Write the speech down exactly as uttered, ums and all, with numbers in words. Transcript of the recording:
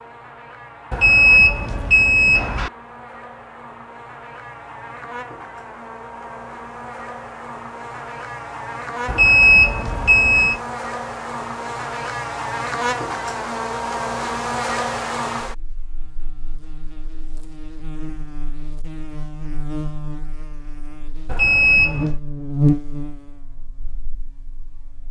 (no speech)